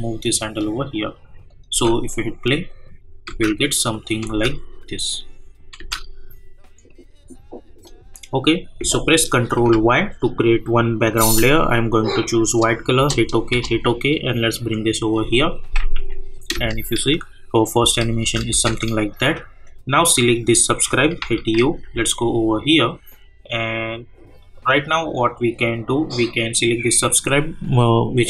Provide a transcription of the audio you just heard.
move this handle over here. So if we hit play, we'll get something like this. Okay, so press Ctrl Y to create one background layer. I'm going to choose white color, hit OK, and let's bring this over here. And if you see, our first animation is something like that. Now select this subscribe, hit U. Let's go over here, and right now what we can do, we can select this subscribe which